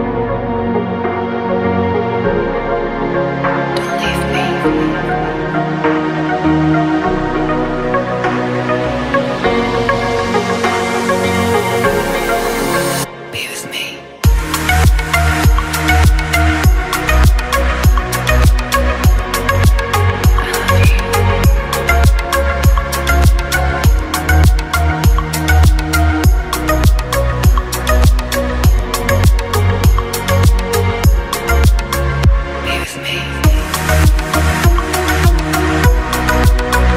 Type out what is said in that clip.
(no speech)